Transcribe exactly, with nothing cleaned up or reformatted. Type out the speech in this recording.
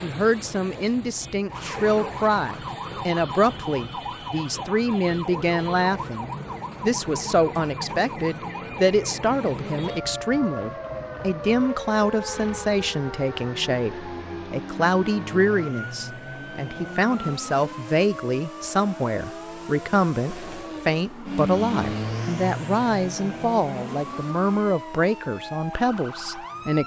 He heard some indistinct shrill cry, and abruptly these three men began laughing. This was so unexpected that it startled him extremely. A dim cloud of sensation taking shape, a cloudy dreariness, and he found himself vaguely somewhere, recumbent, faint but alive. And that rise and fall like the murmur of breakers on pebbles, an